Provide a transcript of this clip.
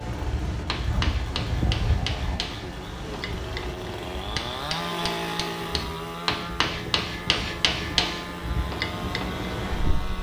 (no speech)